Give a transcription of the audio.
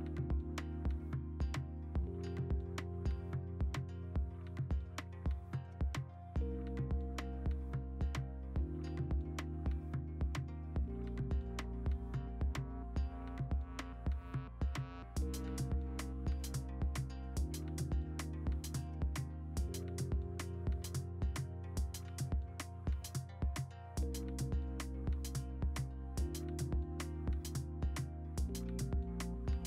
(no speech)